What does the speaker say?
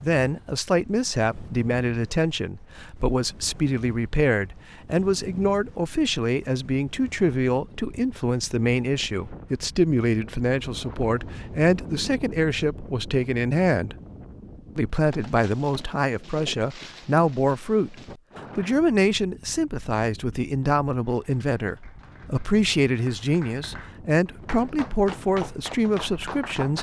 Then a slight mishap demanded attention, but was speedily repaired, and was ignored officially as being too trivial to influence the main issue. It stimulated financial support, and the second airship was taken in hand. Planted by the Most High of Prussia, now bore fruit. The German nation sympathized with the indomitable inventor, appreciated his genius, and promptly poured forth a stream of subscriptions